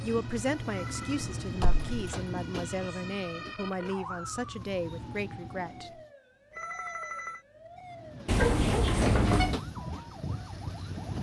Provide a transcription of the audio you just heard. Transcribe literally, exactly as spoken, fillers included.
You will present my excuses to the Marquise and Mademoiselle Renée, whom I leave on such a day with great regret.